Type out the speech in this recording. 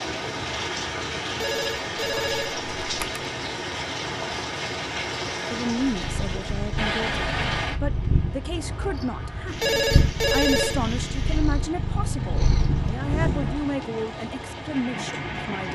The meanness of it I can get, but the case could not happen. I am astonished you can imagine it possible. May I add what you may call an explanation of my